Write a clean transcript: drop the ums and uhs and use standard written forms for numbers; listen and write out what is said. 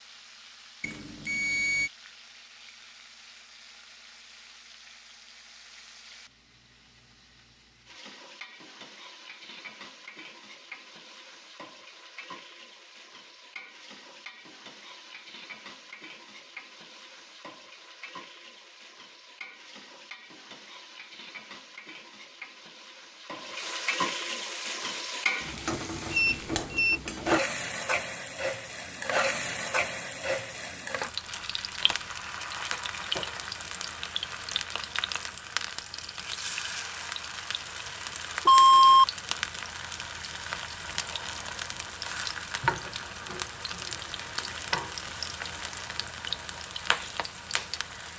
(no speech)